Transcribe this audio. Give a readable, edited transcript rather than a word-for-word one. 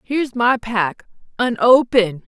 Here's my pack, unopened.